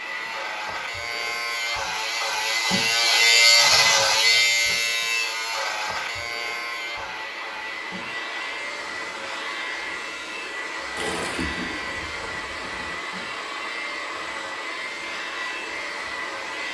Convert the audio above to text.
(no speech)